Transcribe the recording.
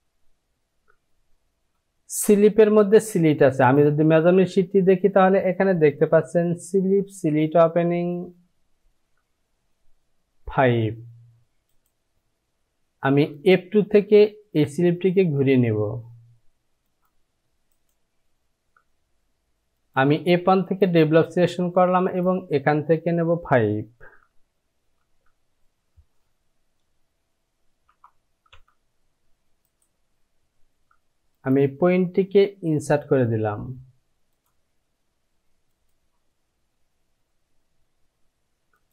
স্লিপের মধ্যে স্লিট আছে। আমি যদি মেজারমেন্ট শিটটি দেখি তাহলে এখানে দেখতে পাচ্ছেন স্লিট ওপেনিং 5। আমি F2 থেকে এই স্লিপটিকে ঘুরিয়ে নেব। আমি F1 থেকে ডেভেলপ সিলেকশন করলাম এবং এখান থেকে নেব 5। আমি পয়েন্টটিকে ইনসার্ট করে দিলাম।